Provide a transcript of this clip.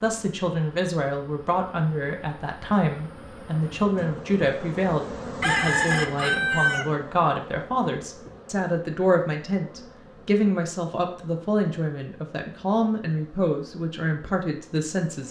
Thus the children of Israel were brought under at that time, and the children of Judah prevailed, because they relied upon the Lord God of their fathers. I sat at the door of my tent, giving myself up to the full enjoyment of that calm and repose which are imparted to the senses